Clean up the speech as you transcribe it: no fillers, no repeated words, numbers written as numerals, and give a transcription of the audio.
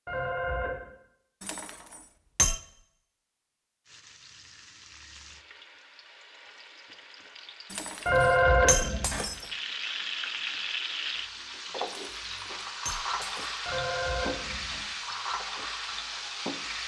(no speech)